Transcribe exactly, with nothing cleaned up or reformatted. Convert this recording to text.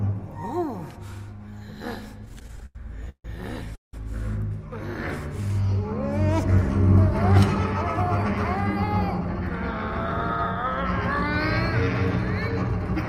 (no speech)